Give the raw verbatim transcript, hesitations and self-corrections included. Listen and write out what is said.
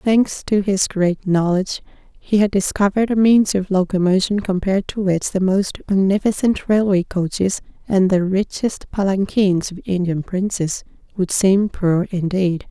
Thanks to his great knowledge, he had discovered a means of locomotion compared to which the most magnificent railway coaches and the richest palanquins of Indian princes would seem poor indeed.